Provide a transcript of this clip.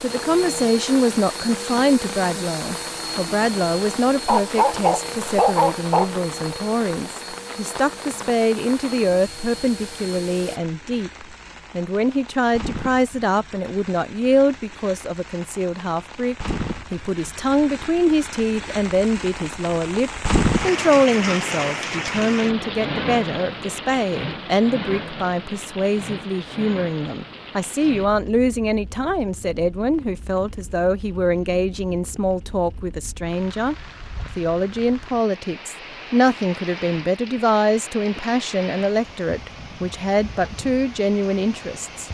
But the conversation was not confined to Bradlaugh, for Bradlaugh was not a perfect test for separating Liberals and Tories. He stuck the spade into the earth perpendicularly and deep, and when he tried to prise it up and it would not yield because of a concealed half-brick, he put his tongue between his teeth and then bit his lower lip, controlling himself, determined to get the better of the spade and the brick by persuasively humouring them. "I see you aren't losing any time," said Edwin, who felt as though he were engaging in small talk with a stranger. Theology and politics. Nothing could have been better devised to impassion an electorate which had but two genuine interests,